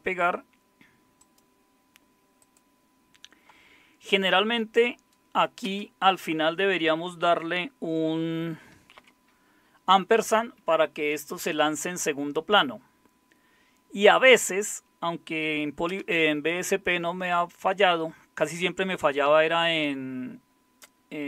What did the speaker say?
pegar. Generalmente aquí al final deberíamos darle un ampersand para que esto se lance en segundo plano. Y a veces, aunque en BSP no me ha fallado, casi siempre me fallaba era en